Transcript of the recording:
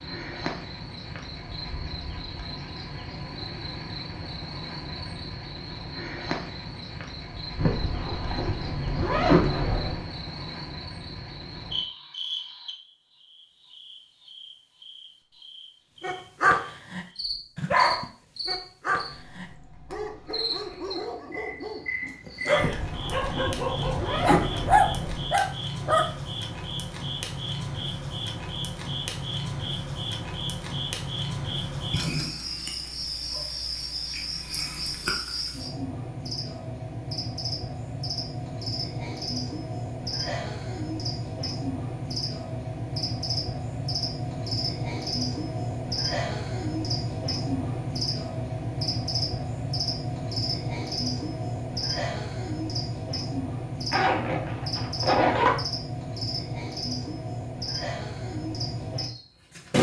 (no speech)